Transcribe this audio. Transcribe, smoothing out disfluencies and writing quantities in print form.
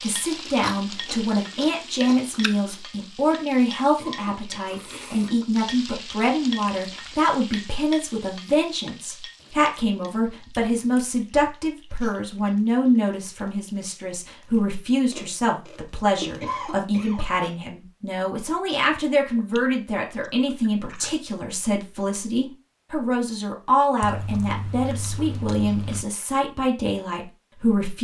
to sit down to one of Aunt Janet's meals in ordinary health and appetite and eat nothing but bread and water, that would be penance with a vengeance. Hat came over, but his most seductive purrs won no notice from his mistress, who refused herself the pleasure of even patting him. "No, it's only after they're converted that they're anything in particular," said Felicity. "Her roses are all out, and that bed of Sweet William is a sight by daylight, who refused